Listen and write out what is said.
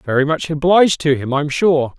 Very much obliged to him, I'm sure.